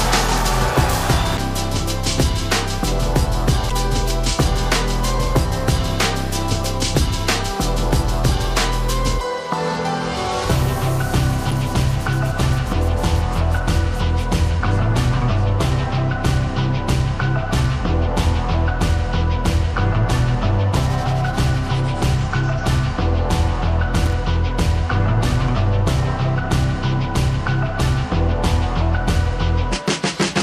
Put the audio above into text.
(no speech)